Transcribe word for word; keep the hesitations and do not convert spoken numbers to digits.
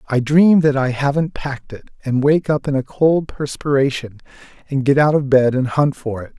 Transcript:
I dream that I haven't packed it and wake up in a cold perspiration and get out of bed and hunt for it.